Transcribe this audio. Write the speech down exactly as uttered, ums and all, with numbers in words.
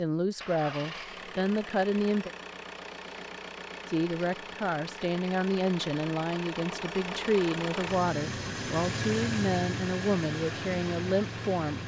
in loose gravel, then the cut in the embankment. See the wrecked car standing on the engine and lying against a big tree near the water, while two men and a woman were carrying a limp form